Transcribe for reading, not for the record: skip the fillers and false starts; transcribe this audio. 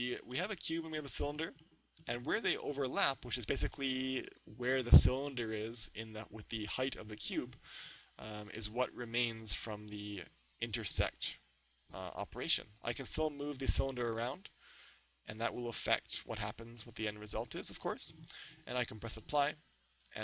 we have a cube and we have a cylinder, and where they overlap, which is basically where the cylinder is with the height of the cube, is what remains from the intersect operation. I can still move the cylinder around, and that will affect what happens, what the end result is, of course. And I can press apply,